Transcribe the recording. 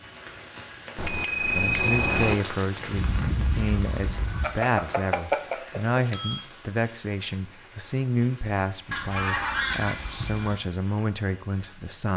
This day approached became as bad as ever, and I had the vexation of seeing noon pass by without so much as a momentary glimpse of the sun.